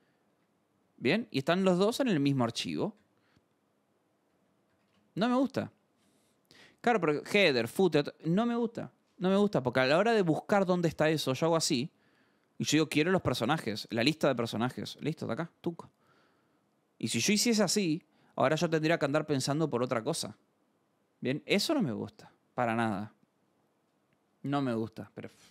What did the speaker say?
Bien, y están los dos en el mismo archivo. No me gusta. Claro, pero header, footer, no me gusta. No me gusta, porque a la hora de buscar dónde está eso, yo hago así. Y yo digo, quiero los personajes, la lista de personajes. Listo, de acá, tuc. Y si yo hiciese así, ahora yo tendría que andar pensando por otra cosa. Bien, eso no me gusta. Para nada. No me gusta, pero